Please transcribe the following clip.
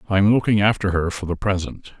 I'm looking after her for the present.